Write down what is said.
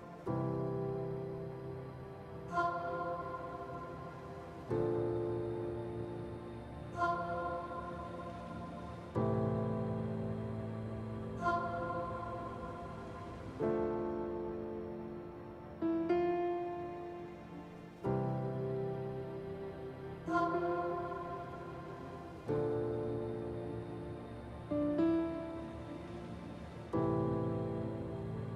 (no speech)